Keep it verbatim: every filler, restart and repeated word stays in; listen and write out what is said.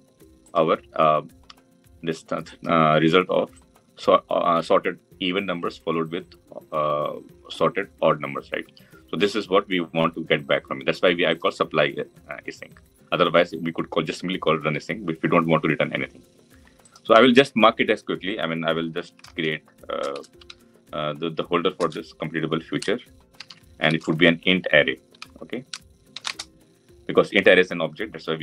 our uh, this uh, result of so, uh, sorted even numbers followed with uh, sorted odd numbers, right? So this is what we want to get back from it. That's why we I call supply uh, async. Otherwise, we could call just simply call run async if we don't want to return anything. So I will just mark it as quickly. I mean, I will just create uh, uh, the, the holder for this completable future, and it would be an int array, okay? Because int array is an object, that's why we